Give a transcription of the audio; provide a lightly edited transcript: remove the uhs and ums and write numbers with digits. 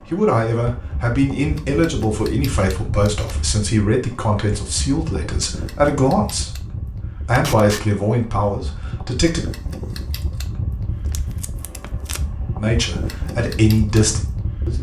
He would, however, have been ineligible for any faithful post office since he read the contents of sealed letters at a glance, and by his clairvoyant powers detected nature at any distance.